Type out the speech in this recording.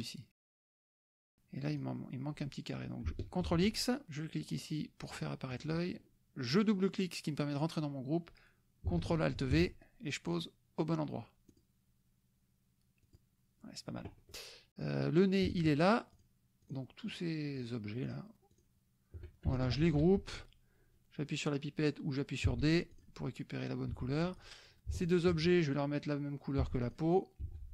ici. Et là, il manque un petit carré. Donc, CTRL X, je clique ici pour faire apparaître l'œil. Je double-clique, ce qui me permet de rentrer dans mon groupe. CTRL Alt V, et je pose au bon endroit. Ouais, c'est pas mal. Le nez, il est là. Donc, tous ces objets-là. Voilà, je les groupe. J'appuie sur la pipette ou j'appuie sur D pour récupérer la bonne couleur. Ces deux objets, je vais leur mettre la même couleur que la peau.